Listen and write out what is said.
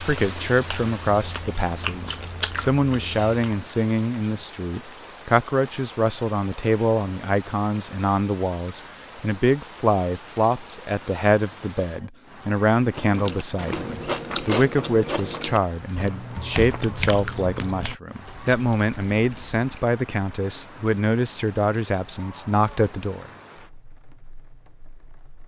Cricket chirped from across the passage. Someone was shouting and singing in the street. Cockroaches rustled on the table, on the icons, and on the walls, and a big fly flopped at the head of the bed and around the candle beside it, the wick of which was charred and had shaped itself like a mushroom. That moment, a maid sent by the Countess, who had noticed her daughter's absence, knocked at the door.